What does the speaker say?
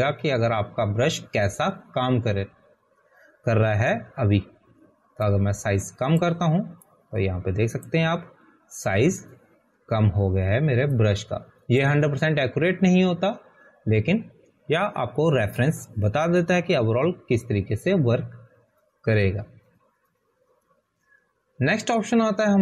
कि अगर आपका ब्रश कैसा काम कर रहा है अभी। तो अगर मैं साइज़ कम करता हूँ तो यहाँ पे देख सकते हैं आप साइज़ कम हो गया है मेरे ब्रश का। ये 100% एक्यूरेट नहीं होता, लेकिन यह आपको रेफरेंस बता देता है कि ओवरऑल किस तरीके से वर्क करेगा। नेक्स्ट ऑप्शन आता है